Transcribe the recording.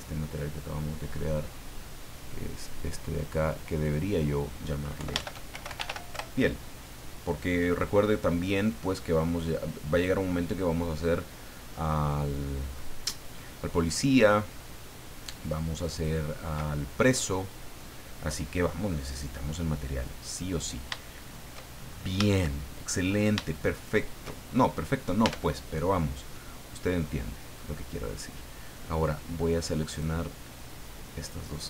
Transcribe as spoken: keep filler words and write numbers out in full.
este material que acabamos de crear, que es este de acá, que debería yo llamarle piel, porque recuerde también pues que vamos a, va a llegar un momento que vamos a hacer al, al policía, vamos a hacer al preso, así que vamos, necesitamos el material sí o sí. Bien, excelente, perfecto, no, perfecto no pues, pero vamos, usted entiende lo que quiero decir. Ahora voy a seleccionar estas dos